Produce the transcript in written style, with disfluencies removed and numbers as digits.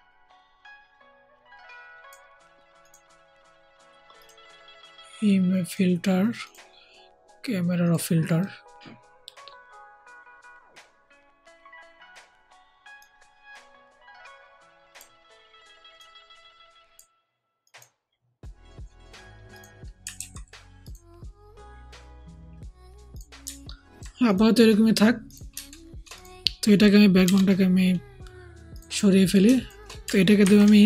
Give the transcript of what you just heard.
Image filter, camera filter. আপাতত এরকমই থাক। তো এটাকে আমি ব্যাকগ্রাউন্ডটাকে আমি সরিয়ে ফেলি। তো এটাকে দেব আমি